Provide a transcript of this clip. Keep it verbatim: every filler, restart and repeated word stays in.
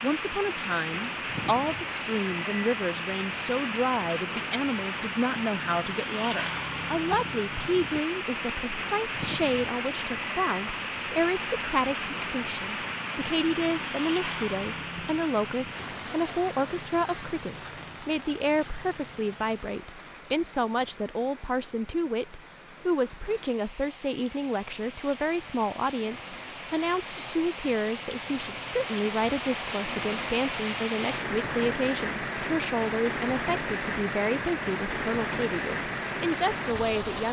Once upon a time all the streams and rivers ran so dry that the animals did not know how to get water. A lovely pea green is the precise shade on which to found aristocratic distinction. The katydids and the mosquitoes and the locusts and a full orchestra of crickets made the air perfectly vibrate, insomuch that old Parson Too Whit, who was preaching a Thursday evening lecture to a very small audience, announced to his hearers that he should certainly write a discourse against dancing for the next weekly occasion. Her shoulders and affected to be very busy with Colonel Katydid, in just the way that young